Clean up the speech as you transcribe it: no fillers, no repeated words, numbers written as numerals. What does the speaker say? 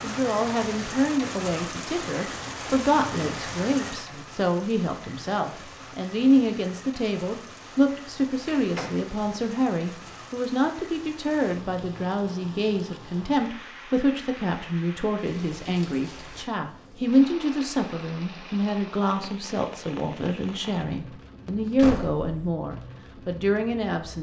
The girl, having turned away to titter, forgot Lake's grapes, so he helped himself, and leaning against the table, looked superciliously upon Sir Harry, who was not to be deterred by the drowsy gaze of contempt with which the captain retorted his angry chaff. He went into the supper room and had a glass of seltzer water and sherry. A year ago and more, but during an absence